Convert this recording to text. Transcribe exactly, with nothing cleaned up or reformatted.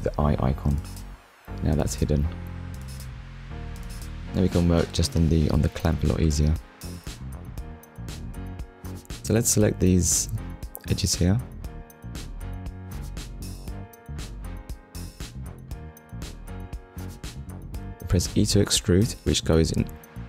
the eye icon. Now that's hidden. Now we can work just on the on the clamp a lot easier. So let's select these edges here. Press E to extrude, which goes in